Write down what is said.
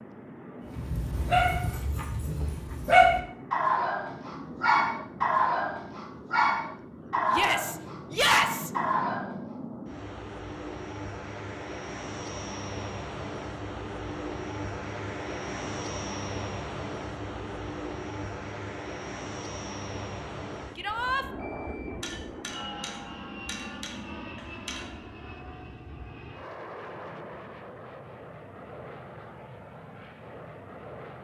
Yes! Yes! Get off!